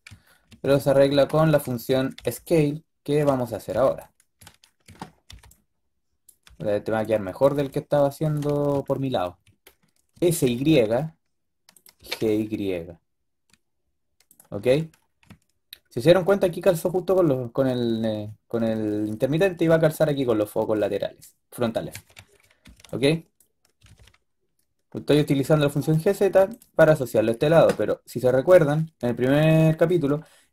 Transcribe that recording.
Pero se arregla con la función scale que vamos a hacer ahora. Te va a quedar mejor del que estaba haciendo por mi lado. SY, GY. ¿Ok? Si se dieron cuenta, aquí calzó justo con el intermitente y va a calzar aquí con los focos laterales, frontales. ¿Ok? Estoy utilizando la función GZ para asociarlo a este lado, pero si se recuerdan, en el primer capítulo,